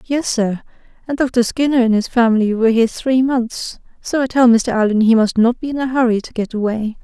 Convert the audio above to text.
"Yes, sir, and Dr. Skinner and his family were here 3 months, so I tell Mr. Allen he must not be in a hurry to get away.